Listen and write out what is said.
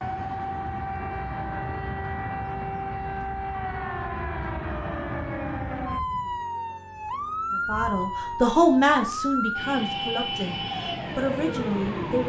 In a bottle, the whole mass soon becomes corrupted, but originally they